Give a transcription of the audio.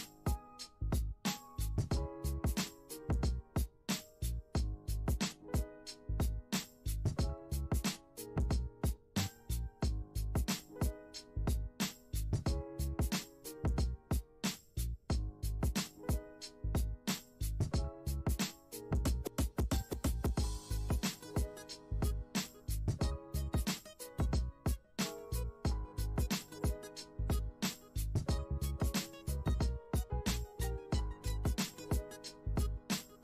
(no speech)